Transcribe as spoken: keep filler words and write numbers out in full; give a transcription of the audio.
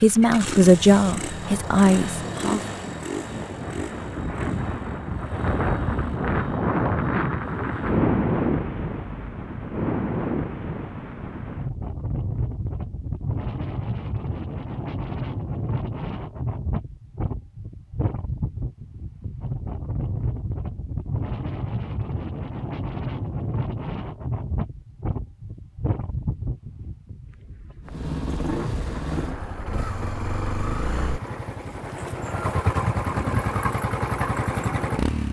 His mouth was ajar, his eyes half.